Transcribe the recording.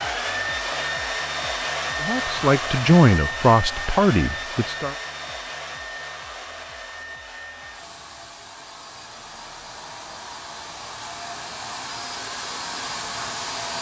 Perhaps like to join a frost party that starts.